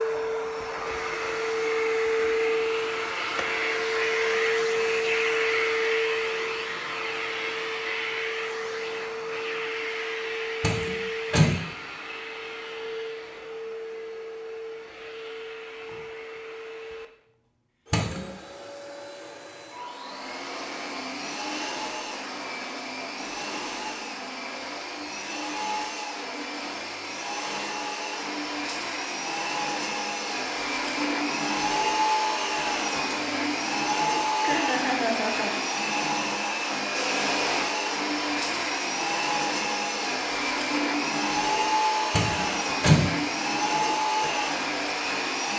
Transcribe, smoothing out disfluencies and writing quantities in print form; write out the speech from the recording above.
(no speech)